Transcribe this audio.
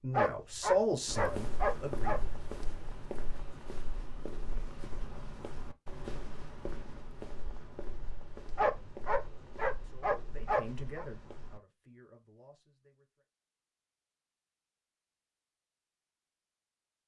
Now, Saul's son agreed. So they came together out of fear of the losses they were threatening.